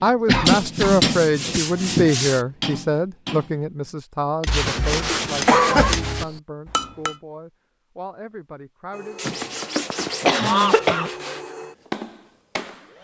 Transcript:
"I was master afraid she wouldn't be here," he said, looking at Mrs. Todd with a face like a happy, sunburnt schoolboy, while everybody crowded